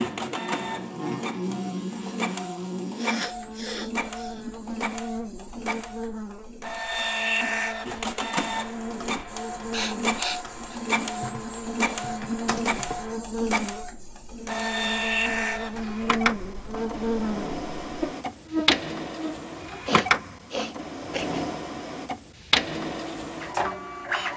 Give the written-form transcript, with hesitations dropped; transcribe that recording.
(no speech)